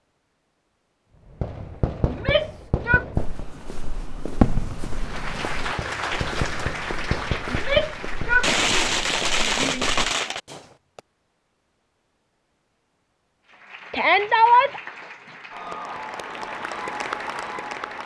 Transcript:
$10